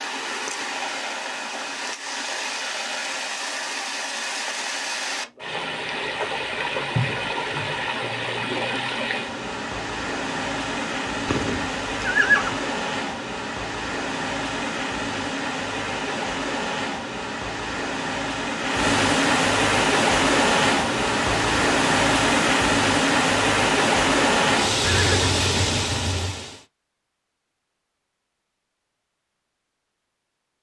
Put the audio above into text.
(no speech)